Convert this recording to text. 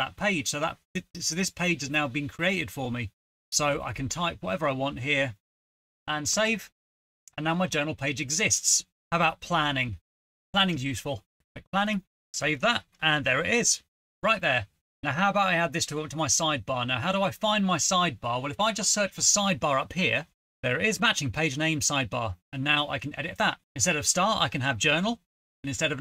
that page. So this page has now been created for me. So I can type whatever I want here and save. And now my journal page exists. How about planning? Planning's useful. Click planning, save that, and there it is, right there. Now, how about I add this to my sidebar? Now, how do I find my sidebar? Well, if I just search for sidebar up here, there it is, matching page name sidebar. And now I can edit that. Instead of start, I can have journal. And instead of